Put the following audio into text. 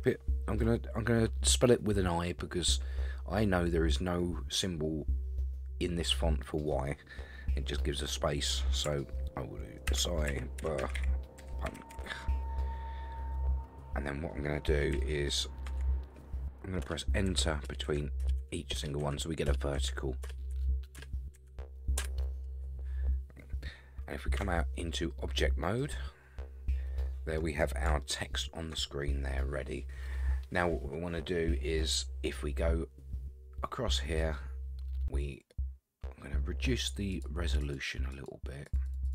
bit. I'm gonna spell it with an I because I know there is no symbol in this font for Y. It just gives a space. So I will do Cyberpunk. And then what I'm going to do is I'm going to press enter between each single one so we get a vertical. And if we come out into object mode, there we have our text on the screen there ready. Now what we want to do is, if we go across here, I'm going to reduce the resolution a little bit.